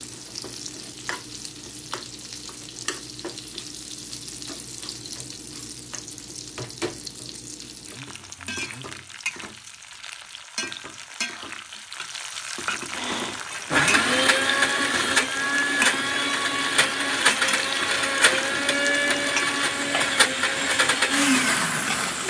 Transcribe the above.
(no speech)